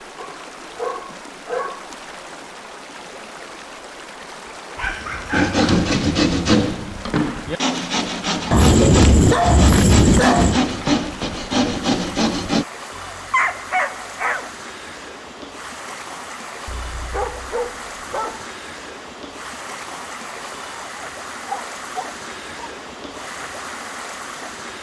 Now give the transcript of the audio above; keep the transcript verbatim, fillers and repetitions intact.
(no speech)